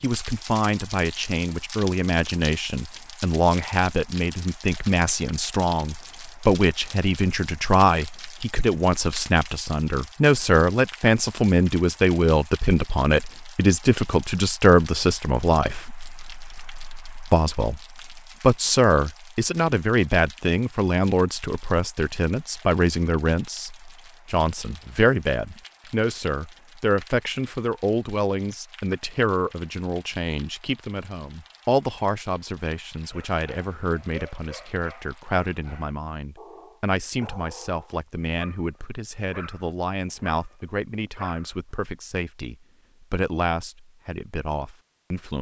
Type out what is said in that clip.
He was confined by a chain which early imagination and long habit made him think massy and strong, but which, had he ventured to try, he could at once have snapped asunder. No, sir, let fanciful men do as they will, depend upon it, it is difficult to disturb the system of life. Boswell. But, sir, is it not a very bad thing for landlords to oppress their tenants by raising their rents? Johnson. Very bad. No, sir. Their affection for their old dwellings and the terror of a general change keep them at home. All the harsh observations which I had ever heard made upon his character crowded into my mind, and I seemed to myself like the man who would put his head into the lion's mouth a great many times with perfect safety, but at last had it bit off. Influence.